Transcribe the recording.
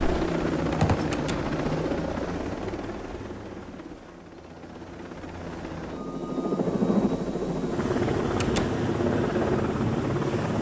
(no speech)